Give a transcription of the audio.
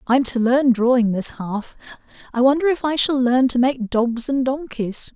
I'm to learn drawing this half. I wonder if I shall learn to make dogs and donkeys.